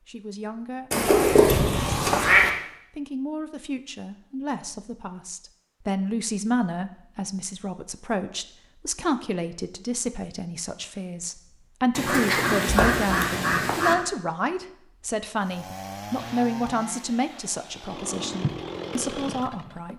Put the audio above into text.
She was younger, thinking more of the future and less of the past. Then Lucy's manner, as Mrs. Roberts approached, was calculated to dissipate any such fears, and to prove that there was no ground for them. "You learn to ride?" said Fanny, not knowing what answer to make to such a proposition. "I suppose art upright."